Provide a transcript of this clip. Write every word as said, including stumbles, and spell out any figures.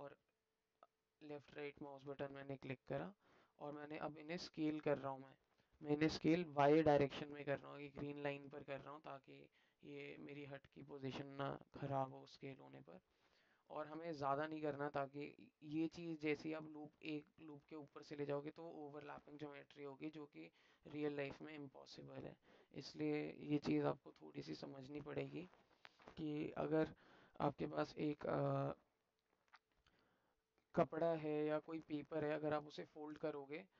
और left right mouse button मैंने click करा और मैंने अब इन्हें स्केल कर रहा हूँ। मैं मैं इन्हें स्केल वाई डायरेक्शन में कर रहा हूँ, ये ग्रीन लाइन पर कर रहा हूँ ताकि ये मेरी हट की पोजीशन ना ख़राब हो स्केल होने पर। और हमें ज़्यादा नहीं करना ताकि ये चीज़ जैसे आप लूप एक लूप के ऊपर से ले जाओगे तो ओवरलैपिंग ज्योमेट्री होगी जो कि रियल लाइफ में इम्पॉसिबल है। इसलिए ये चीज़ आपको थोड़ी सी समझनी पड़ेगी कि अगर आपके पास एक आ, कपड़ा है या कोई पेपर है, अगर आप उसे फोल्ड करोगे